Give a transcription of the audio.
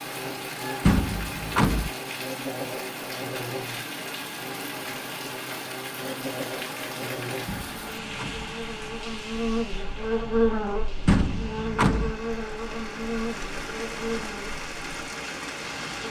(no speech)